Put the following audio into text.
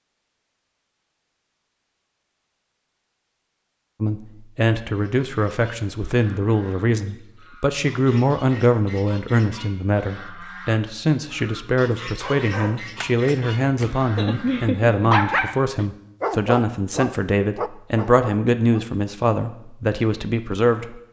and to reduce her affections within the rule of reason. But she grew more ungovernable and earnest in the matter. And since she despaired of persuading him, she laid her hands upon him, and had a mind to force him. So Jonathan sent for David, and brought him good news from his father, that he was to be preserved.